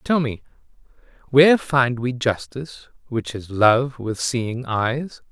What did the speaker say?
Tell me, where find we justice, which is love with seeing eyes?